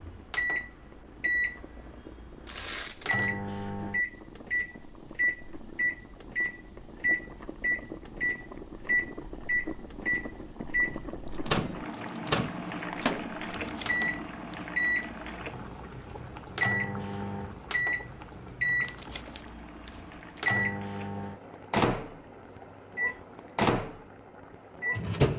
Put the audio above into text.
(no speech)